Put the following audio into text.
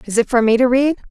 Is it for me to read?